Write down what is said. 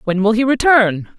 When will he return?